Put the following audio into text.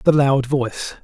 The loud voice.